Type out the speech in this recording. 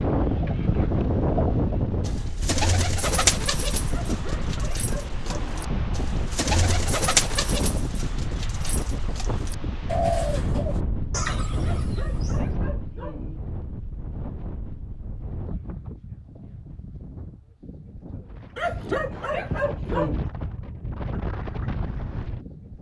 (no speech)